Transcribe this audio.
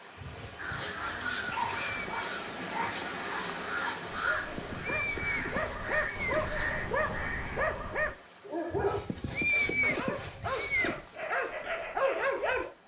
(no speech)